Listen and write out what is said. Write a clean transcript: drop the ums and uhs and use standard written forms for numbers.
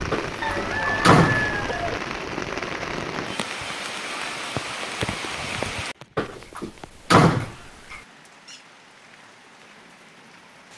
(no speech)